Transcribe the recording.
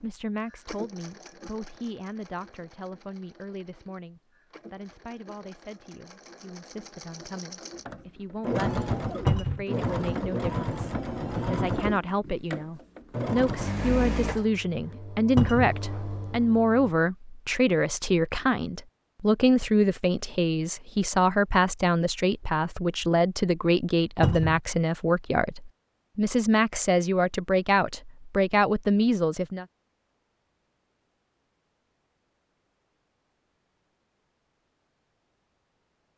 Mr. Max told me, both he and the doctor telephoned me early this morning, that in spite of all they said to you, you insisted on coming. If you won't let me, I'm afraid it will make no difference, because I cannot help it, you know. Noakes, you are disillusioning, and incorrect, and moreover, traitorous to your kind. Looking through the faint haze, he saw her pass down the straight path which led to the great gate of the Maxineff workyard. Mrs. Max says you are to break out with the measles if nothing.